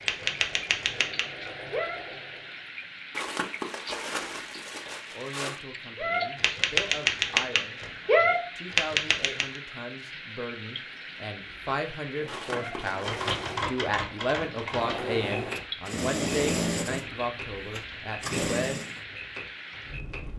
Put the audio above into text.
Oriental Company, bit of iron, 2,800 tons burden, and 500 horsepower, due at 11 o'clock a.m. on Wednesday, 9th of October at Suez,